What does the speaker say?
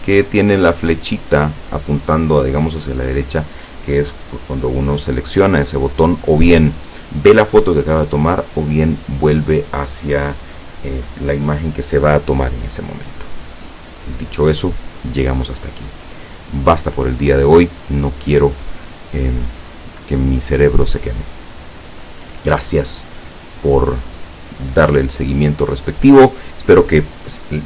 que tiene la flechita apuntando, digamos, hacia la derecha, que es cuando uno selecciona ese botón, o bien ve la foto que acaba de tomar, o bien vuelve hacia la imagen que se va a tomar en ese momento. Dicho eso, llegamos hasta aquí. Basta por el día de hoy. No quiero que mi cerebro se queme. Gracias por darle el seguimiento respectivo. Espero que